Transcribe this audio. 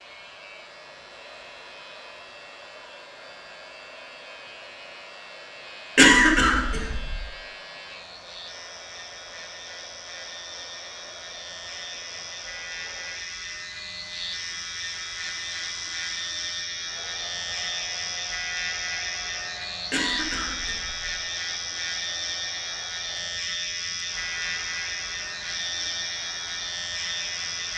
(no speech)